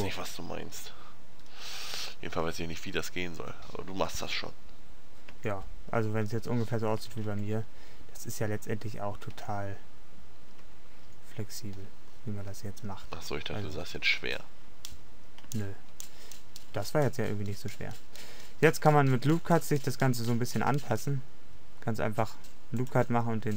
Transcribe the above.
Nicht, was du meinst. Jedenfalls weiß ich nicht, wie das gehen soll. Aber du machst das schon. Ja, also wenn es jetzt ungefähr so aussieht wie bei mir, das ist ja letztendlich auch total flexibel, wie man das jetzt macht. Achso, ich dachte, also, du sagst jetzt schwer. Nö. Das war jetzt ja irgendwie nicht so schwer. Jetzt kann man mit Loop Cuts sich das Ganze so ein bisschen anpassen. Kannst einfach einen Loop Cut machen und den